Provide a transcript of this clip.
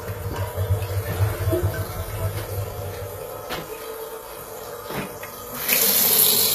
(no speech)